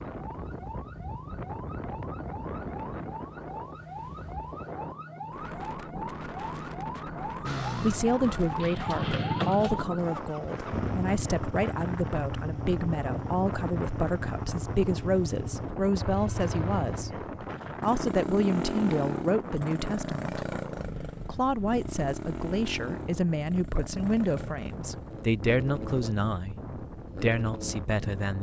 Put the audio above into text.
We sailed into a great harbor, all the color of gold, and I stepped right out of the boat on a big meadow, all covered with buttercups as big as roses. Rosebell says he was. Also that William Tyndale wrote the New Testament. Claude White says a glacier is a man who puts in window frames. They dared not close an eye, dare not see better than